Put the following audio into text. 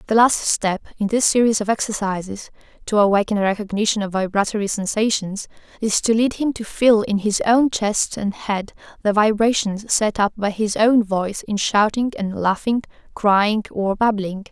The last step in this series of exercises to awaken a recognition of vibratory sensations is to lead him to feel in his own chest and head the vibrations set up by his own voice in shouting and laughing, crying or babbling.